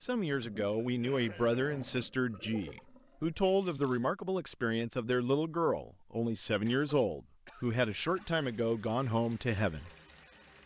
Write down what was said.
Some years ago, we knew a brother and sister, G, who told of the remarkable experience of their little girl, only 7 years old, who had a short time ago gone home to heaven.